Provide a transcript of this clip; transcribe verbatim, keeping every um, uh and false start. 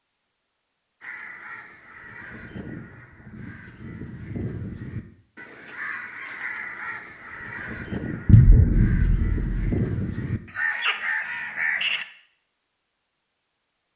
(no speech)